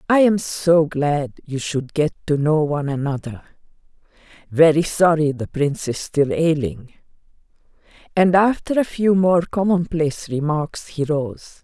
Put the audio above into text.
I am so glad you should get to know one another. Very sorry the prince is still ailing." And after a few more commonplace remarks he rose.